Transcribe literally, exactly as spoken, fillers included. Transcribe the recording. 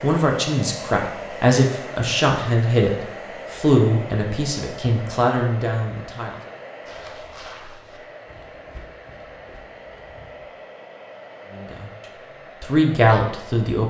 One of our chimneys cracked, as if a shot had hit it, flew, and a piece of it came clattering down the tiles. Window. Three galloped through the open